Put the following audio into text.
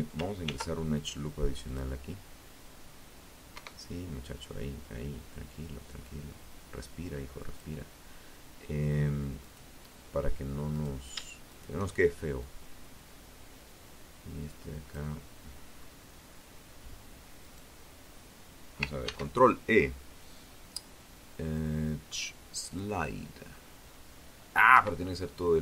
Vamos a ingresar un edge loop adicional aquí. Sí, muchacho, ahí, tranquilo. Respira, hijo, respira. Para que no nos quede feo. Y este de acá. Vamos a ver, control E. Slide. Pero tiene que ser todo